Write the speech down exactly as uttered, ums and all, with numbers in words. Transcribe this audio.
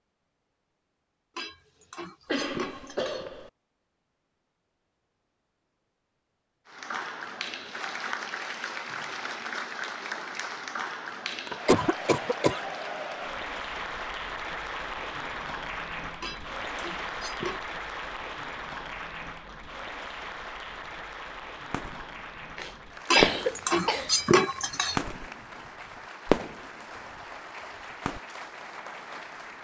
(no speech)